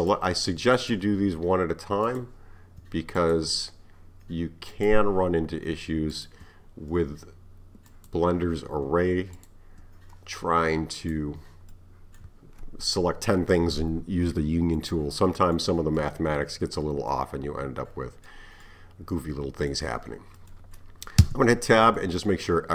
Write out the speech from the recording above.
I suggest you do these one at a time because you can run into issues with Blender's array trying to select 10 things and use the union tool. Sometimes some of the mathematics gets a little off and you end up with goofy little things happening. I'm going to hit tab and just make sure